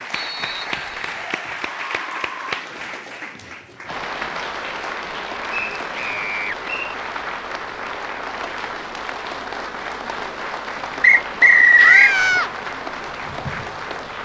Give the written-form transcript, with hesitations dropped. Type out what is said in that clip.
(no speech)